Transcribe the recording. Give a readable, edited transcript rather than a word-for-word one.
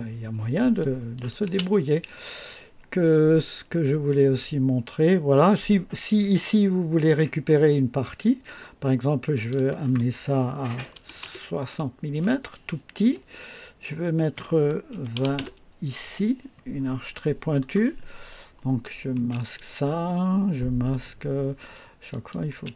il y a moyen de se débrouiller. Ce que je voulais aussi montrer, voilà, si ici vous voulez récupérer une partie, par exemple je veux amener ça à 60 mm, tout petit, je vais mettre 20 ici, une arche très pointue, donc je masque ça, je masque, chaque fois il faut que